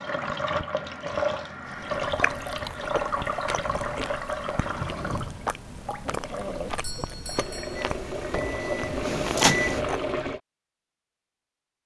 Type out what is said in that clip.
(no speech)